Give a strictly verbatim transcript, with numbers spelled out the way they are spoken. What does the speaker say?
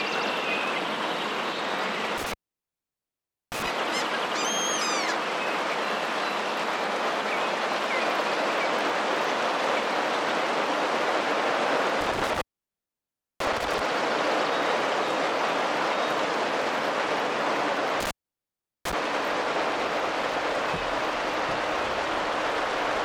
(no speech)